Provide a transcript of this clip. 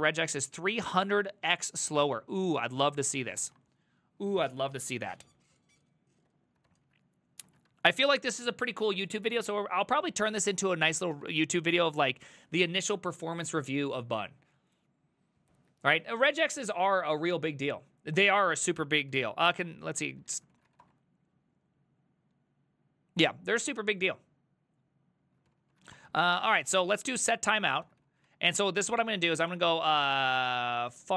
regex is 300x slower. Ooh, I'd love to see this. Ooh, I'd love to see that. I feel like this is a pretty cool YouTube video, so I'll probably turn this into a nice little YouTube video of like the initial performance review of Bun. All right, regexes are a real big deal. They are a super big deal. Let's see. Yeah, they're a super big deal. All right, so let's do set timeout. And so this is what I'm going to do is I'm going to go